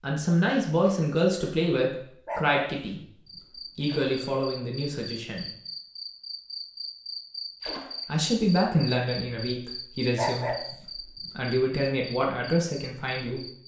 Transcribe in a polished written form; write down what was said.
And some nice boys and girls to play with, cried Kitty, eagerly following the new suggestion. I shall be back in London in a week, he resumed, and you will tell me at what address I can find you